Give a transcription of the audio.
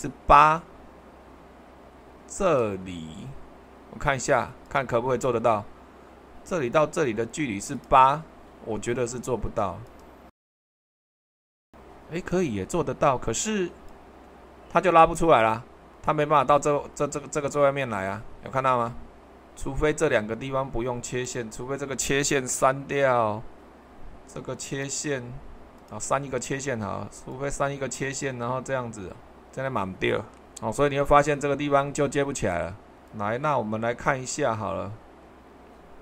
18，这里我看一下，看可不可以做得到。这里到这里的距离是8，我觉得是做不到。可以也做得到，可是它就拉不出来啦，它没办法到这个最外面来啊，有看到吗？除非这2个地方不用切线，除非这个切线删掉，这个切线啊删一个切线好，除非删一个切线，然后这样子，这样满掉。所以你会发现这个地方就接不起来了。来，那我们来看一下好了。